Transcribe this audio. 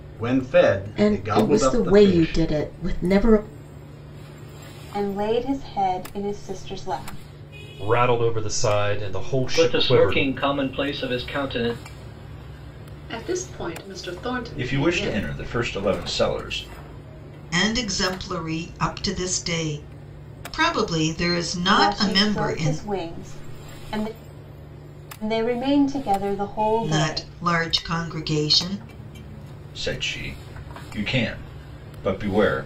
When fed, and it was the way you did it, with never and laid his head in his sister's lap. Rattled over the side, and the whole ship quivered. With the smirking commonplace of his countenance. At this point, Mr. Thornton... If you wish to enter the first 11 cellars... And exemplary up to this day. Probably there is not a member in... his wings, and they remained together the whole day. That large congregation. Said she. You can, but beware.